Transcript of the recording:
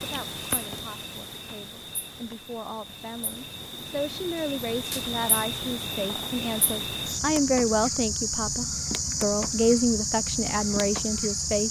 That was quite impossible at the table, and before all the family. So she merely raised her glad eyes to his face and answered, "I am very well, thank you, Papa." The girl, gazing with affectionate admiration into his face,